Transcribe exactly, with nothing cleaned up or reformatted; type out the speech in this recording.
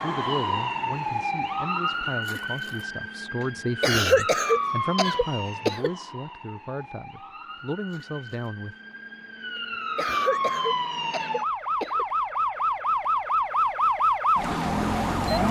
Through the doorway, one can see endless piles of costly stuff stored safely in them, and from these piles, the boys select the required fabric, loading themselves down with